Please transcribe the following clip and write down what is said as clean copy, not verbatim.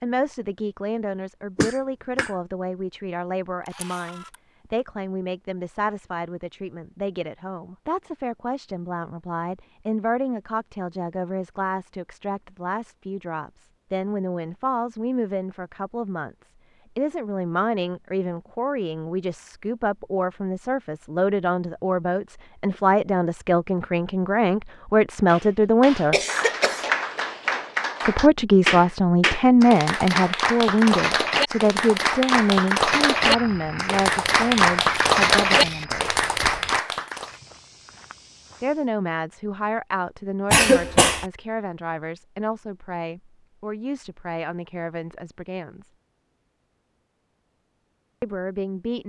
And most of the geek landowners are bitterly critical of the way we treat our labor at the mines. They claim we make them dissatisfied with the treatment they get at home. That's a fair question, Blount replied, inverting a cocktail jug over his glass to extract the last few drops. Then, when the wind falls, we move in for a couple of months. It isn't really mining or even quarrying. We just scoop up ore from the surface, load it onto the ore boats, and fly it down to Skilk, Crink, and Grank, where it's smelted through the winter. The Portuguese lost only 10 men and had 4 wounded, so that he had still remaining 10 fighting men, whereas the Spaniards had double the number. They're the nomads who hire out to the northern merchants as caravan drivers and also prey, or used to prey on the caravans as brigands. Laborer being beaten